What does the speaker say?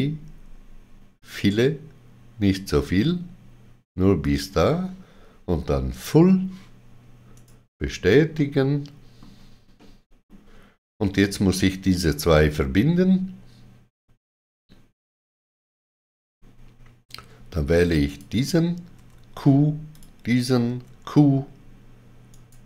viele, nicht so viel, nur bis da und dann Full, bestätigen. Und jetzt muss ich diese zwei verbinden. Dann wähle ich diesen Q,